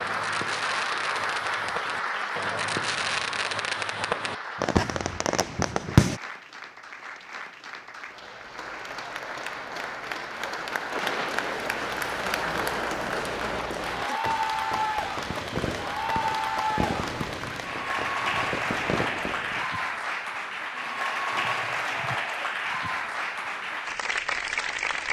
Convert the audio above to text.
(no speech)